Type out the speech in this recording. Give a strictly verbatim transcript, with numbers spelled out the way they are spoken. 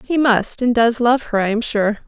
He must and does love her, I am sure.